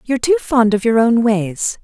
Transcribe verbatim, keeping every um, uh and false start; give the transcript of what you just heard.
You're too fond of your own ways.